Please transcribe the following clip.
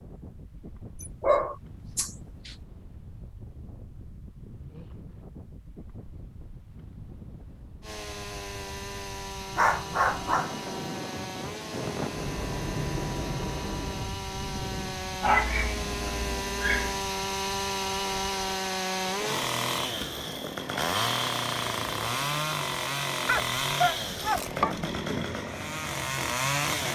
(no speech)